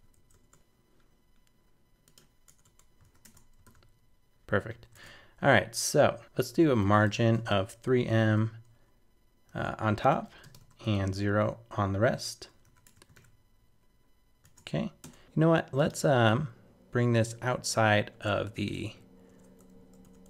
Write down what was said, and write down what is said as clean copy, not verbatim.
Perfect. All right, so let's do a margin of 3em on top and 0 on the rest. Okay, you know what? Let's bring this outside of the